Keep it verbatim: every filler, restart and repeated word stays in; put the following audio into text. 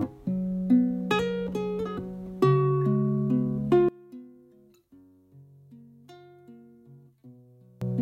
(no speech)